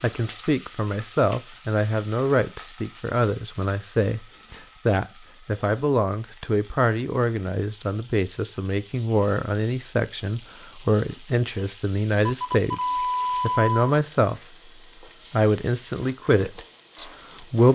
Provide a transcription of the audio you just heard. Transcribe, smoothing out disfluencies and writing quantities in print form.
I can speak for myself, and I have no right to speak for others when I say that, if I belonged to a party organized on the basis of making war on any section or interest in the United States, if I know myself, I would instantly quit it. Will